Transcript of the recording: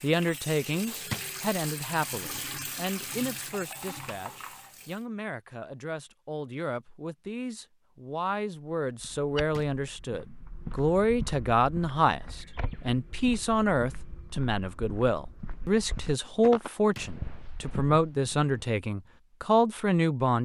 The undertaking had ended happily, and in its first dispatch, young America addressed old Europe with these wise words so rarely understood: "Glory to God in the highest, and peace on earth to men of good will." Risked his whole fortune to promote this undertaking, called for a new bond